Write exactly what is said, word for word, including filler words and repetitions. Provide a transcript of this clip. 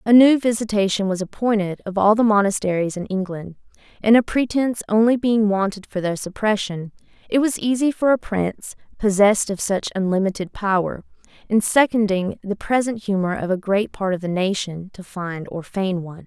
A new visitation was appointed of all the monasteries in England, and a pretense only being wanted for their suppression, it was easy for a prince, possessed of such unlimited power, and seconding the present humor of a great part of the nation, to find or feign one.